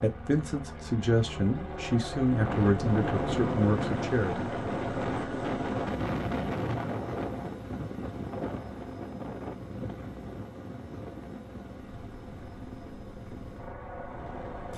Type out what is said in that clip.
At Vincent's suggestion, she soon afterwards undertook certain works of charity.